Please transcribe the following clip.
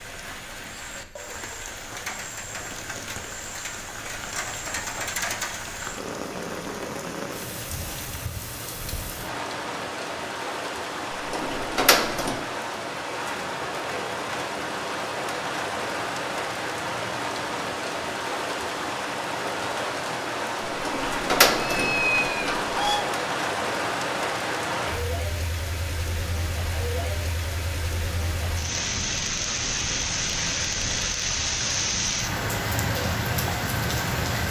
(no speech)